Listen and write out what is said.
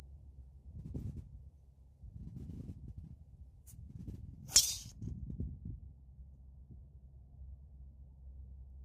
(no speech)